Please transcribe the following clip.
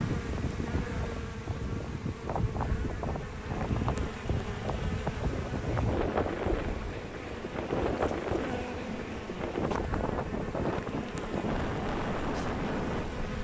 (no speech)